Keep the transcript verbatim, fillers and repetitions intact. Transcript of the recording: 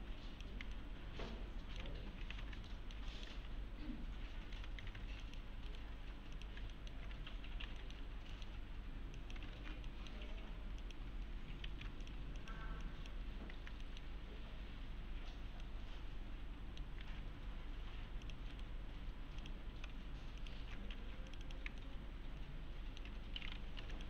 (no speech)